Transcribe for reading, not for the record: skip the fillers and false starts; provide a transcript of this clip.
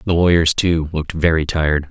The lawyers, too, looked very tired.